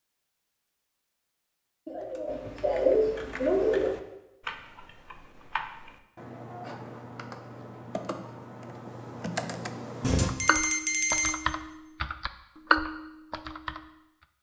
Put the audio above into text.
(no speech)